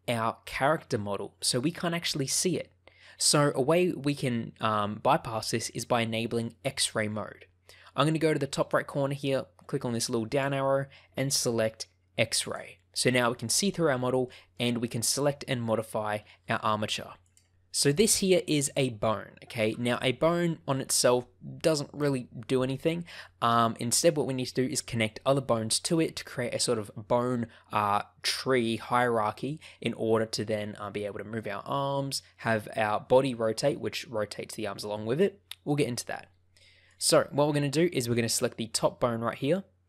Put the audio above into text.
our character model, so we can't actually see it. So a way we can bypass this is by enabling X-ray mode. I'm going to go to the top right corner here, click on this little down arrow and select X-ray. So now we can see through our model and we can select and modify our armature. So this here is a bone, okay? Now a bone on itself doesn't really do anything. Instead what we need to do is connect other bones to it to create a sort of bone tree hierarchy in order to then be able to move our arms, have our body rotate, which rotates the arms along with it. We'll get into that. So what we're going to do is we're going to select the top bone right here,